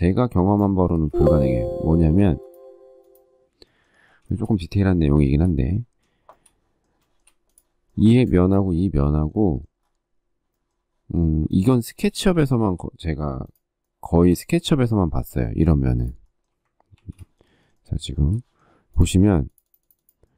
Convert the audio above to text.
제가 경험한 바로는 불가능해요. 뭐냐면 조금 디테일한 내용이긴 한데 이 면하고 이 면하고 이건 스케치업에서만 제가 거의 스케치업에서만 봤어요. 이런 면은. 자, 지금 보시면